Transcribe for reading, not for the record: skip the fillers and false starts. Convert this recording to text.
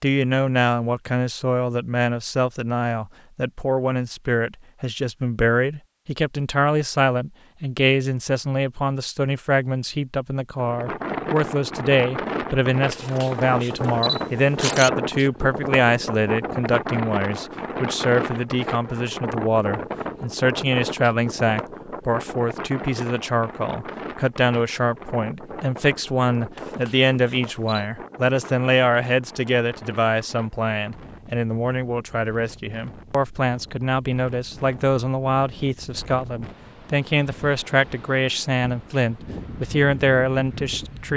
Do you know now in what kind of soil that man of self-denial, that poor one in spirit, has just been buried?" He kept entirely silent, and gazed incessantly upon the stony fragments heaped up in the car, worthless to-day, but of inestimable value to-morrow. He then took out the two perfectly isolated conducting wires, which served for the decomposition of the water, and searching in his traveling sack, brought forth 2 pieces of charcoal, cut down to a sharp point, and fixed one at the end of each wire. "Let us then lay our heads together to devise some plan, and in the morning we'll try to rescue him." Dwarf plants could now be noticed, like those on the wild heaths of Scotland. Then came the first tract of greyish sand and flint, with here and there a lentish tree.